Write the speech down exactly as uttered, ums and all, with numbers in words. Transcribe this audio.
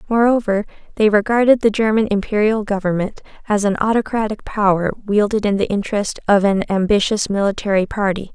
Moreover, they regarded the German imperial government as an autocratic power wielded in the interest of an ambitious military party.